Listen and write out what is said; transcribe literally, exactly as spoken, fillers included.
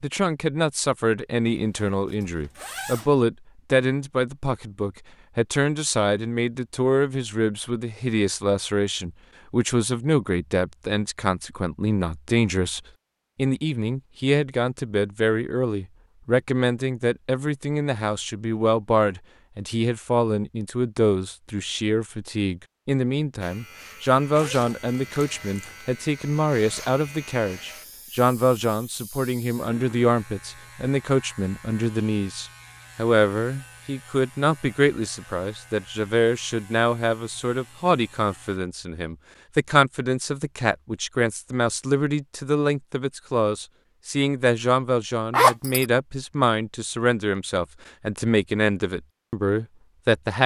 The trunk had not suffered any internal injury. A bullet, deadened by the pocketbook, had turned aside and made the tour of his ribs with a hideous laceration, which was of no great depth and consequently not dangerous. In the evening he had gone to bed very early, recommending that everything in the house should be well barred, and he had fallen into a doze through sheer fatigue. In the meantime, Jean Valjean and the coachman had taken Marius out of the carriage, Jean Valjean supporting him under the armpits, and the coachman under the knees. However, he could not be greatly surprised that Javert should now have a sort of haughty confidence in him, the confidence of the cat which grants the mouse liberty to the length of its claws, seeing that Jean Valjean had made up his mind to surrender himself and to make an end of it. Remember that the